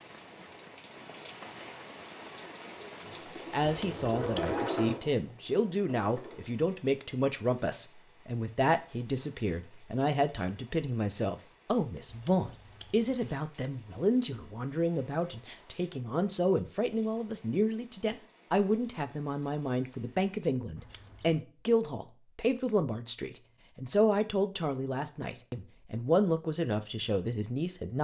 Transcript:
As he saw that I perceived him. "She'll do now, if you don't make too much rumpus." And with that he disappeared, and I had time to pity myself. "Oh, Miss Vaughn, is it about them Wellens you're wandering about and taking on so and frightening all of us nearly to death? I wouldn't have them on my mind for the Bank of England, and Guildhall, paved with Lombard Street. And so I told Charlie last night, and one look was enough to show that his niece had not